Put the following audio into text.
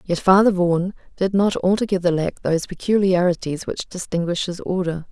Yet Father Vaughan did not altogether lack those peculiarities which distinguish his order.